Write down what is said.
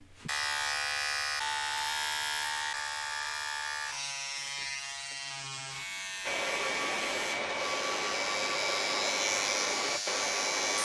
(no speech)